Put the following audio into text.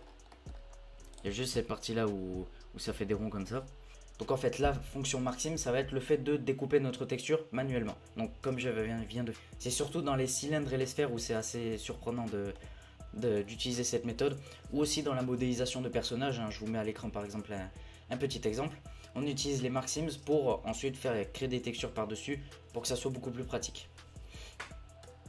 Il y a juste cette partie là où ça fait des ronds comme ça. Donc en fait la fonction Mark-Sim, ça va être le fait de découper notre texture manuellement. Donc comme je viens de... C'est surtout dans les cylindres et les sphères où c'est assez surprenant d'utiliser cette méthode. Ou aussi dans la modélisation de personnages, hein. Je vous mets à l'écran par exemple un petit exemple. On utilise les Mark-Sims pour ensuite créer des textures par dessus pour que ça soit beaucoup plus pratique.